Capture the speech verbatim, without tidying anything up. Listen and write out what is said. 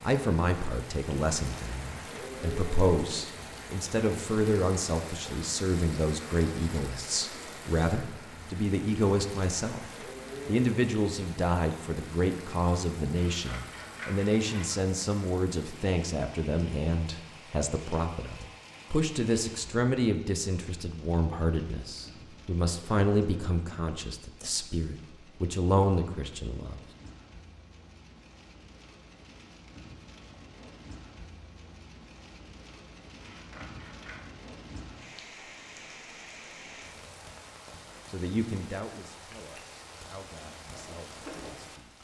I, for my part, take a lesson from him and propose, instead of further unselfishly serving those great egoists, rather to be the egoist myself. The individuals who died for the great cause of the nation, and the nation sends some words of thanks after them and has the profit of it. Pushed to this extremity of disinterested warm-heartedness, we must finally become conscious that the spirit, which alone the Christian loves, so that you can doubtless tell us how God himself